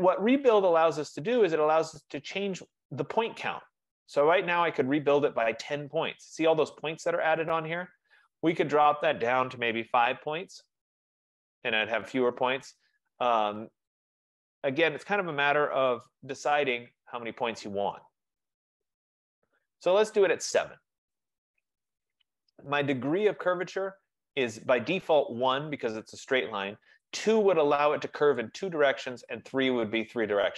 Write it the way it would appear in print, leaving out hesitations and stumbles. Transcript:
What rebuild allows us to do is it allows us to change the point count. So right now I could rebuild it by 10 points. See all those points that are added on here? We could drop that down to maybe 5 points and I'd have fewer points. Again, it's kind of a matter of deciding how many points you want. So let's do it at 7. My degree of curvature is by default 1 because it's a straight line. 2 would allow it to curve in 2 directions, and 3 would be 3 directions.